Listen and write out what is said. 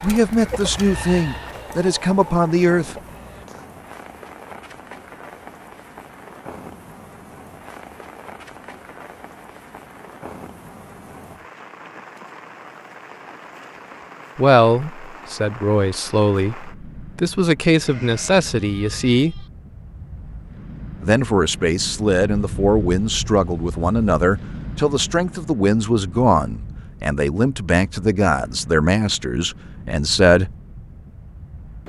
We have met this new thing that has come upon the earth. Well, said Roy slowly, this was a case of necessity, you see. Then for a space, Sled and the four winds struggled with one another till the strength of the winds was gone, and they limped back to the gods, their masters, and said,